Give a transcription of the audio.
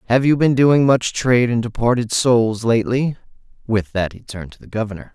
Have you been doing much trade in departed souls lately?" With that he turned to the governor.